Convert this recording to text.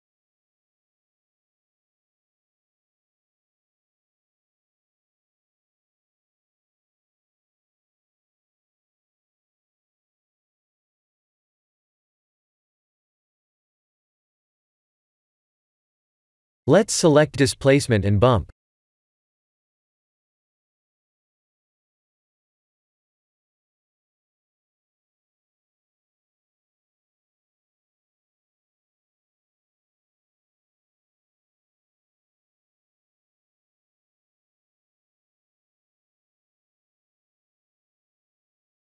Let's select displacement and bump.